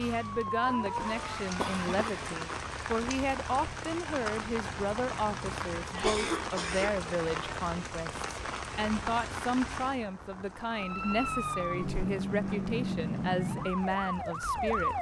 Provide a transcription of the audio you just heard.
He had begun the connection in levity, for he had often heard his brother officers boast of their village conquests, and thought some triumph of the kind necessary to his reputation as a man of spirit.